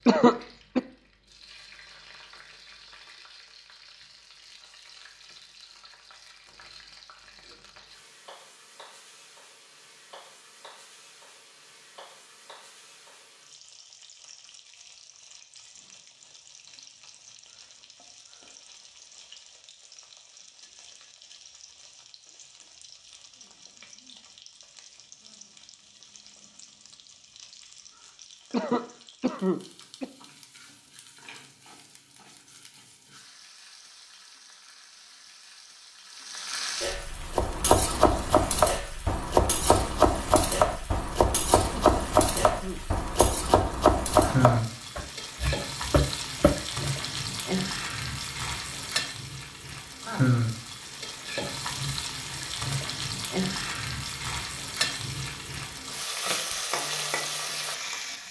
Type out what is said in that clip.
(no speech)